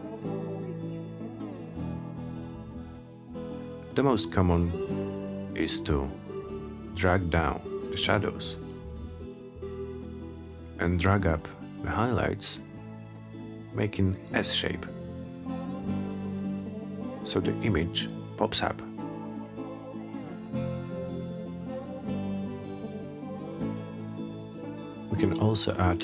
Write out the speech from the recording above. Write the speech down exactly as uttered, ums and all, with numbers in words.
The most common is to drag down the shadows and drag up the highlights, making S shape, so the image pops up. We can also add